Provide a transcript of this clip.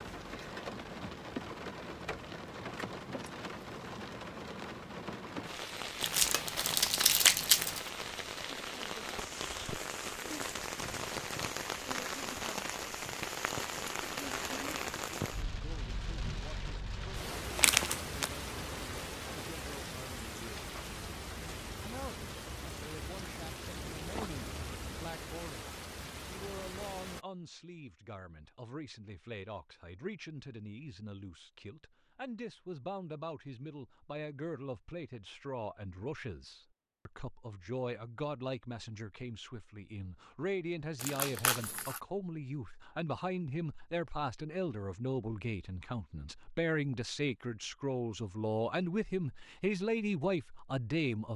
Unsleeved garment of recently flayed oxhide, reaching to the knees in a loose kilt, and this was bound about his middle by a girdle of plaited straw and rushes. A cup of joy, a godlike messenger came swiftly in, radiant as the eye of heaven, a comely youth, and behind him there passed an elder of noble gait and countenance, bearing the sacred scrolls of law, and with him his lady wife, a dame of